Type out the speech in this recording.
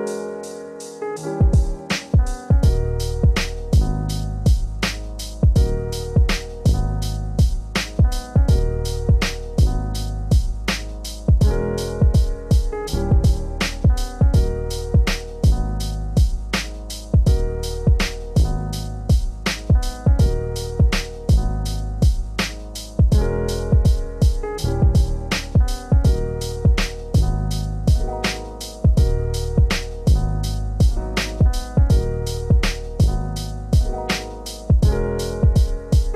(no speech)